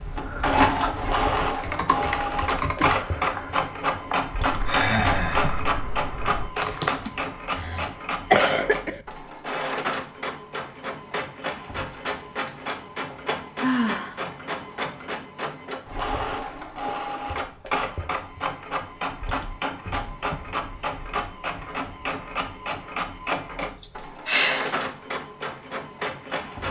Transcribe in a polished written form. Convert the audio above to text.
(no speech)